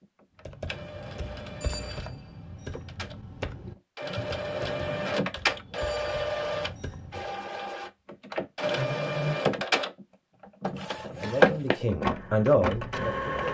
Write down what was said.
Let in the king, and all that